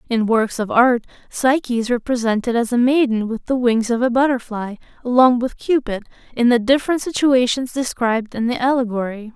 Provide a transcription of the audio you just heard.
In works of art, Psyche is represented as a maiden with the wings of a butterfly, along with Cupid, in the different situations described in the allegory.